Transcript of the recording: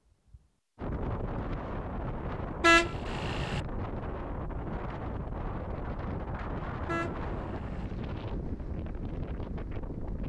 (no speech)